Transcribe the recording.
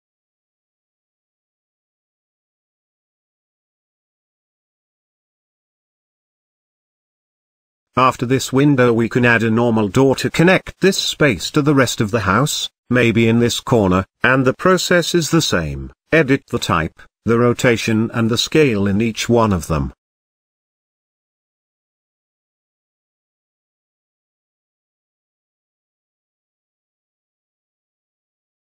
After this window we can add a normal door to connect this space to the rest of the house, maybe in this corner, and the process is the same. Edit the type, the rotation and the scale in each one of them.